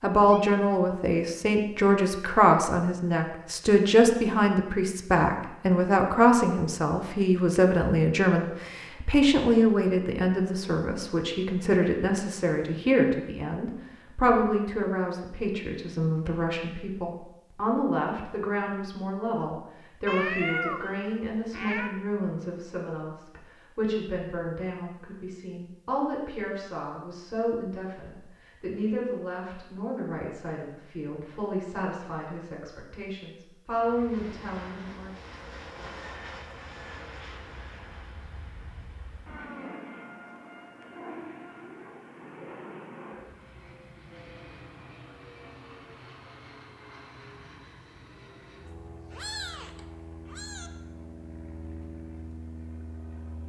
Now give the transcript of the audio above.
A bald general with a St. George's cross on his neck stood just behind the priest's back, and without crossing himself, he was evidently a German, patiently awaited the end of the service, which he considered it necessary to hear to the end, probably to arouse the patriotism of the Russian people. On the left, the ground was more level. There were fields of grain, and the smoking ruins of Semenovsk, which had been burned down, could be seen. All that Pierre saw was so indefinite that neither the left nor the right side of the field fully satisfied his expectations. Following the battalion marched.